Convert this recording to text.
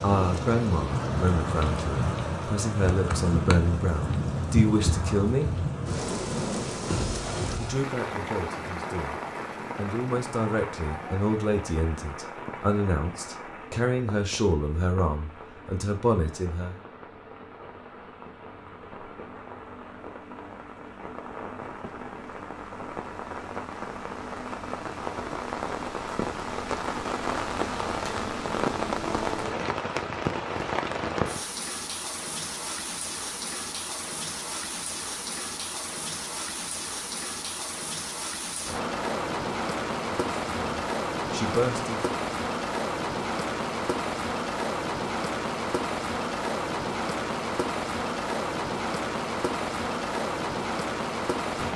Ah, Grandma, murmured Valentine, pressing her lips on the burning brow. Do you wish to kill me? He drew back the bolt at his door, and almost directly an old lady entered, unannounced, carrying her shawl on her arm and her bonnet in her. She burst into